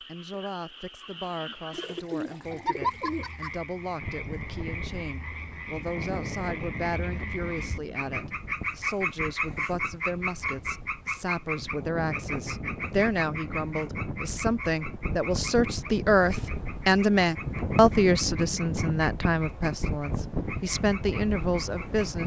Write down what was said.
Enjolras fixed the bar across the door and bolted it, and double locked it with key and chain, while those outside were battering furiously at it, soldiers with the butts of their muskets, sappers with their axes. "There now," he grumbled, "is something that will search the earth and demain." Wealthier citizens in that time of pestilence, he spent the intervals of business